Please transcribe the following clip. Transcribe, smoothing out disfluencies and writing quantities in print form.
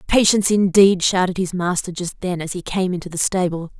"Patience indeed," shouted his master just then as he came into the stable.